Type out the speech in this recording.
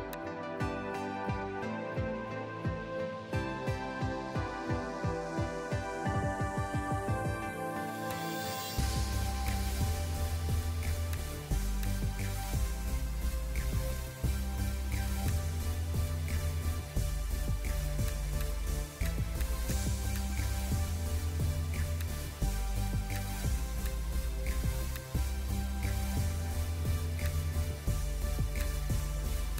(no speech)